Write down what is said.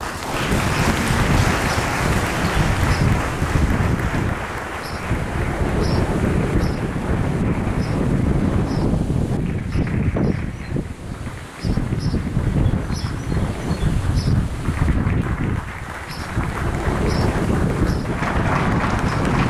(no speech)